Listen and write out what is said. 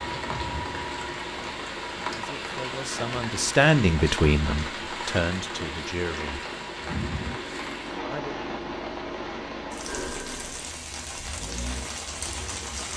There was some understanding between them, turned to the jury.